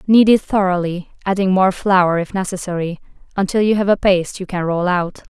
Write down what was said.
Knead it thoroughly, adding more flour if necessary, until you have a paste you can roll out.